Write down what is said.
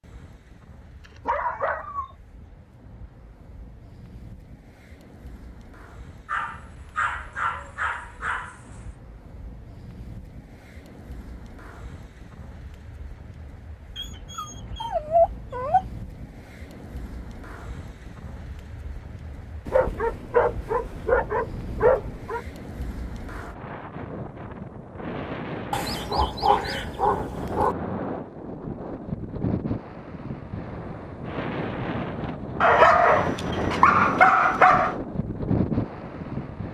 (no speech)